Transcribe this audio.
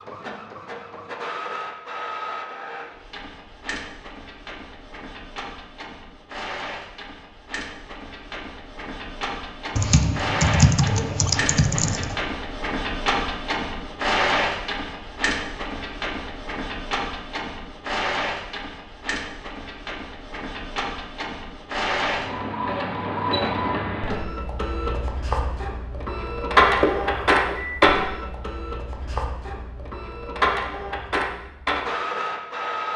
(no speech)